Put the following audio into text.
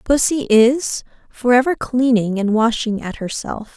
Pussy is forever cleaning and washing at herself.